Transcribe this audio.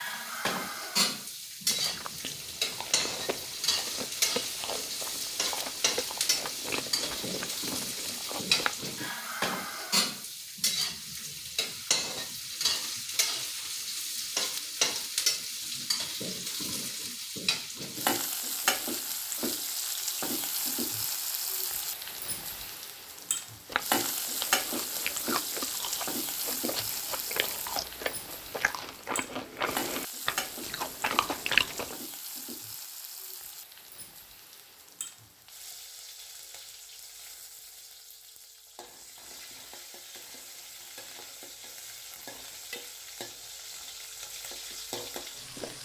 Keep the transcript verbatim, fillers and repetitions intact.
(no speech)